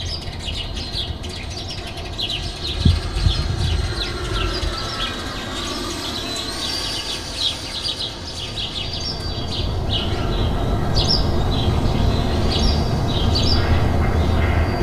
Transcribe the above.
(no speech)